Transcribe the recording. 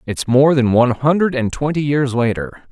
It's more than 120 years later.